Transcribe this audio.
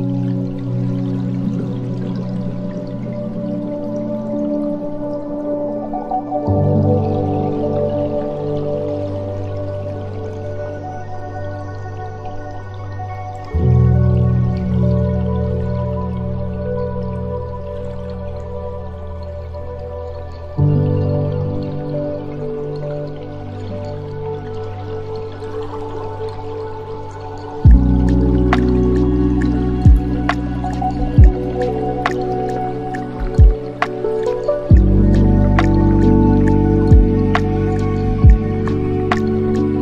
(no speech)